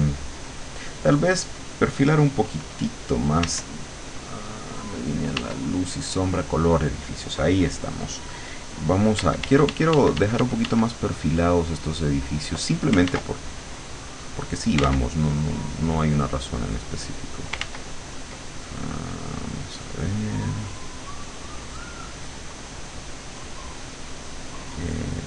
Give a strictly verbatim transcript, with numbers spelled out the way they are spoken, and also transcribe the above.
Tal vez perfilar un poquitito más uh, la línea, la luz y sombra, color, edificios. Ahí estamos. Vamos a, quiero, quiero dejar un poquito más perfilados estos edificios, simplemente por, porque sí, vamos, no, no, no hay una razón en específico. Uh, vamos a ver. Eh,